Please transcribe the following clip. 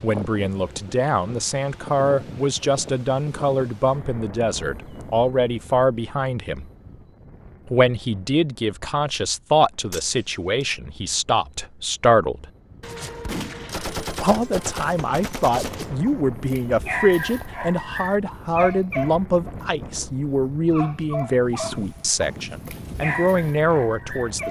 When Brian looked down, the sandcar was just a dun-colored bump in the desert, already far behind him. When he did give conscious thought to the situation, he stopped, startled. All the time I thought you were being a frigid and hard-hearted lump of ice. You were really being very sweet. Section, and growing narrower towards the